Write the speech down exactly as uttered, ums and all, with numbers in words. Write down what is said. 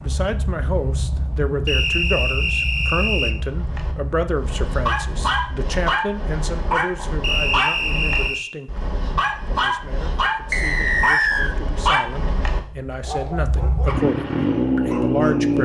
Besides my host, there were their two daughters, Colonel Linton, a brother of Sir Francis, the chaplain, and some others whom I do not remember distinctly. In this manner, I could see that they wished me to be silent, and I said nothing accordingly. In the large